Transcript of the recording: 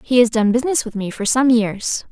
He has done business with me for some years.